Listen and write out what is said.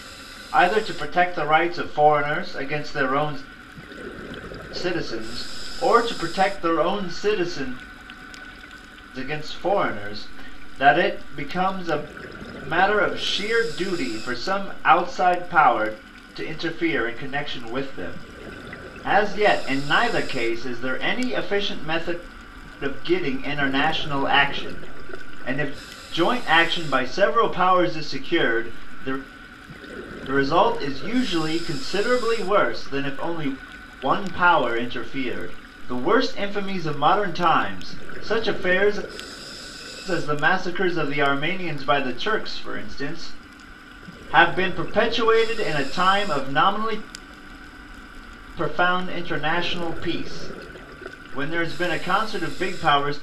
either to protect the rights of foreigners against their own citizens, or to protect their own citizens against foreigners, that it becomes a matter of sheer duty for some outside power to interfere in connection with them. As yet, in neither case is there any efficient method of getting international action, and if joint action by several powers is secured, the result is usually considerably worse than if only one power interfered. The worst infamies of modern times, such affairs as the massacres of the Armenians by the Turks, for instance, have been perpetuated in a time of nominally profound international peace, when there has been a concert of big powers